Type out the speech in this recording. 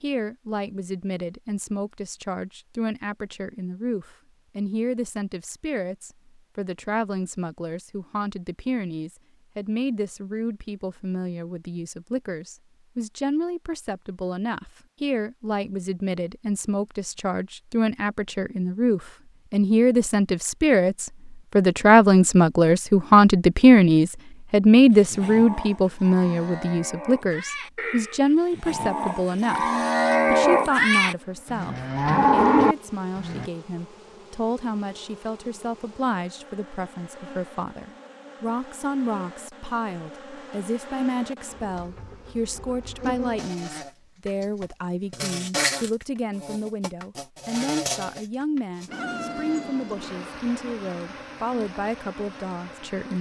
Here, light was admitted and smoke discharged through an aperture in the roof, and here the scent of spirits, for the traveling smugglers who haunted the Pyrenees had made this rude people familiar with the use of liquors, was generally perceptible enough. Here, light was admitted and smoke discharged through an aperture in the roof, and here the scent of spirits, for the traveling smugglers who haunted the Pyrenees had made this rude people familiar with the use of liquors, was generally perceptible enough, but she thought not of herself, and the animated smile she gave him told how much she felt herself obliged for the preference of her father. Rocks on rocks piled, as if by magic spell, here scorched by lightnings, there with ivy green. He looked again from the window, and then saw a young man spring from the bushes into the road, followed by a couple of dogs chirping.